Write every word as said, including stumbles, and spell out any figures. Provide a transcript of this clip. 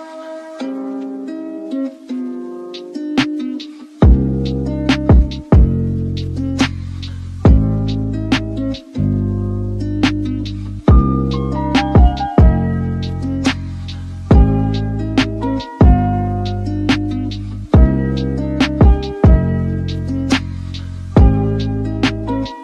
(no speech)